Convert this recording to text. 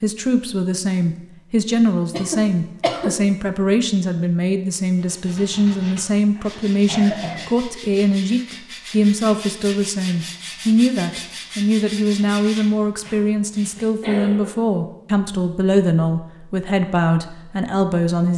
His troops were the same, his generals the same preparations had been made, the same dispositions, and the same proclamation, courte et énergique. He himself was still the same. He knew that, and knew that he was now even more experienced and skillful than before. Campbell below the knoll, with head bowed and elbows on his